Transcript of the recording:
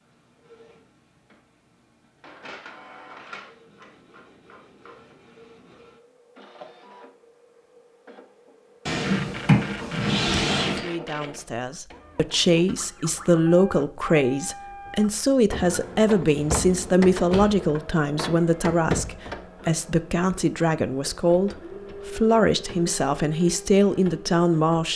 Downstairs. The chase is the local craze, and so it has ever been since the mythological times when the Tarasque, as the county dragon was called, flourished himself and his tail in the town marsh